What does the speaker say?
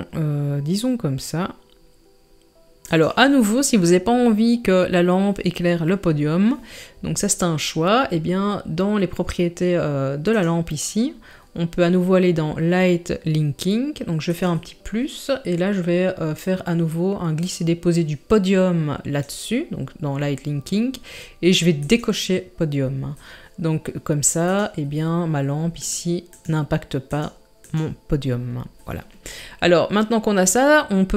disons comme ça. Alors à nouveau, si vous n'avez pas envie que la lampe éclaire le podium, donc ça c'est un choix, et bien dans les propriétés de la lampe ici, on peut à nouveau aller dans Light Linking, donc je vais faire un petit plus, et là je vais faire à nouveau un glisser-déposer du podium là-dessus, donc dans Light Linking, et je vais décocher podium. Donc comme ça, eh bien ma lampe ici n'impacte pas mon podium. Voilà. Alors maintenant qu'on a ça, on peut